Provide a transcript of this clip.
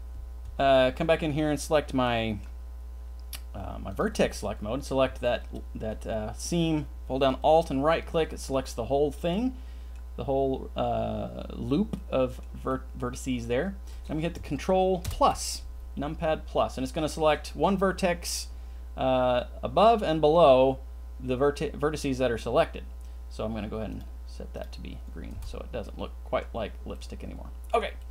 come back in here and select my my vertex select mode. Select that seam. Hold down Alt and right click. It selects the whole thing, the whole loop of vertices there. And we hit the Control plus, numpad plus, and it's going to select one vertex above and below the vertices that are selected. So I'm going to go ahead and set that to be green so it doesn't look quite like lipstick anymore. Okay,